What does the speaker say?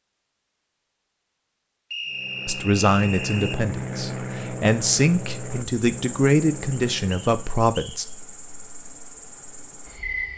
resign its independence and sink into the degraded condition of a province.